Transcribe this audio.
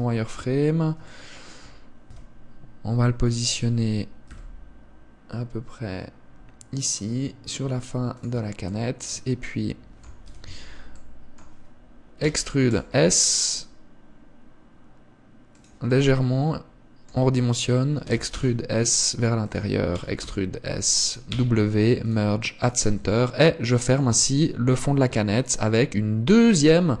wireframe. On va le positionner à peu près ici, sur la fin de la canette. Et puis, extrude S, légèrement, on redimensionne, extrude S vers l'intérieur, extrude S, W, merge at center, et je ferme ainsi le fond de la canette avec une deuxième